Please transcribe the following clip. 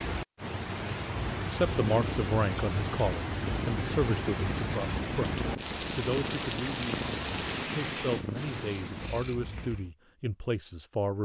Except the marks of rank on his collar and the service ribbons across his front, to those who could read these marks, Smith felt many days of arduous duty in places far